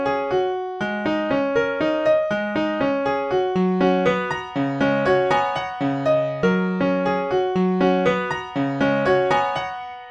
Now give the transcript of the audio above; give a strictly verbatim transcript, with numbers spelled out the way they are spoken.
(no speech)